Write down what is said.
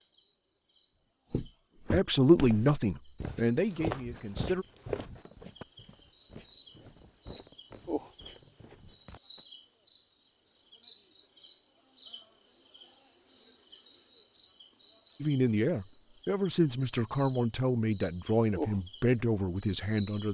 Absolutely nothing. And they gave me a considerable... Oh. ...in the air, ever since Mr. Carmontel made that drawing of him bent over with his hand under